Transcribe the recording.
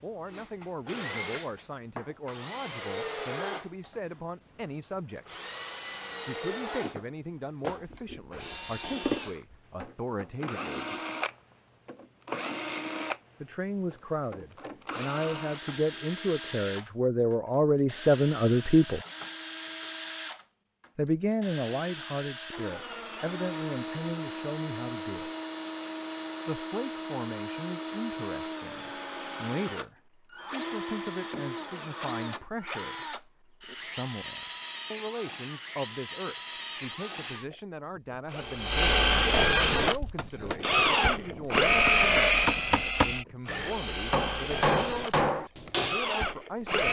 or nothing more reasonable or scientific or logical than that could be said upon any subject. You couldn't think of anything done more efficiently, artistically, authoritatively. The train was crowded, and I had to get into a carriage where there were already 7 other people. They began in a light-hearted spirit, evidently intending to show me how to do it. The flake formation is interesting. Later, we shall think of it as signifying pressure somewhere. In relations of this Earth, we take the position that our data have been built no consideration for individual matters in conformity with a general report, laid out for isolation